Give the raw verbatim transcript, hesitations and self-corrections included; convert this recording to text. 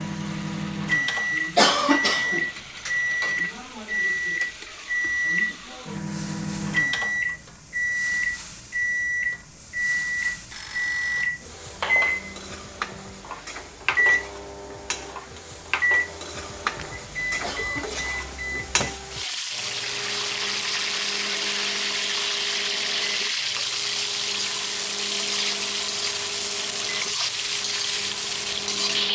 (no speech)